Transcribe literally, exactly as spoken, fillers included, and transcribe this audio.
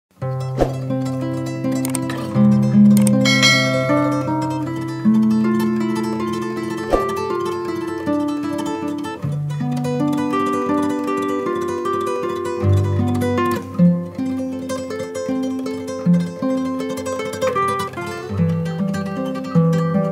(no speech)